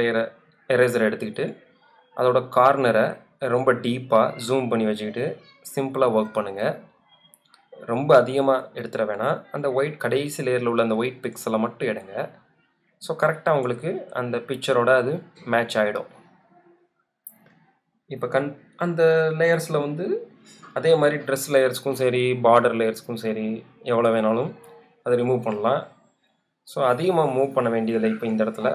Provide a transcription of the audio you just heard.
எரேசரை எடுத்துக்கிட்டு அதோட கார்னரை ரொம்ப டீப்பாக ஜூம் பண்ணி வச்சுக்கிட்டு சிம்பிளாக ஒர்க் பண்ணுங்கள். ரொம்ப அதிகமாக எடுத்துட வேணாம். அந்த ஒயிட் கடைசி லேயரில் உள்ள அந்த ஒயிட் பிக்சலை மட்டும் எடுங்க. ஸோ கரெக்டாக உங்களுக்கு அந்த பிக்சரோட அது மேட்ச் ஆகிடும். இப்போ அந்த லேயர்ஸில் வந்து அதே மாதிரி ட்ரெஸ் லேயர்ஸ்க்கும் சரி பார்டர் லேயர்ஸ்க்கும் சரி எவ்வளோ வேணாலும் அதை ரிமூவ் பண்ணலாம். ஸோ அதிகமாக மூவ் பண்ண வேண்டியதில்லை இப்போ இந்த இடத்துல.